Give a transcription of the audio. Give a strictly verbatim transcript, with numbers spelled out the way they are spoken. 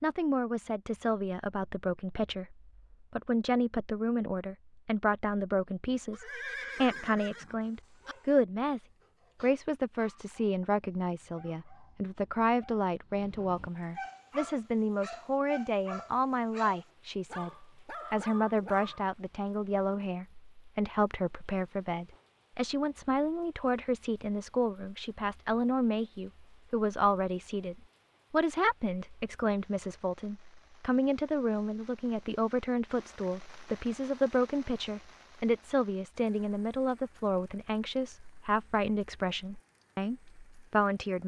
Nothing more was said to Sylvia about the broken pitcher, but when Jenny put the room in order and brought down the broken pieces, Aunt Connie exclaimed, "Good mess!" Grace was the first to see and recognize Sylvia, and with a cry of delight ran to welcome her. "This has been the most horrid day in all my life," she said, as her mother brushed out the tangled yellow hair and helped her prepare for bed. As she went smilingly toward her seat in the schoolroom, she passed Eleanor Mayhew, who was already seated. "What has happened?" exclaimed Missus Fulton, coming into the room and looking at the overturned footstool, the pieces of the broken pitcher, and at Sylvia standing in the middle of the floor with an anxious, half-frightened expression. "Eh?" volunteered